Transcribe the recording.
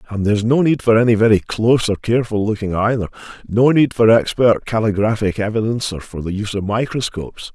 And there's no need for any very close or careful looking either. No need for expert calligraphic evidence or for the use of microscopes.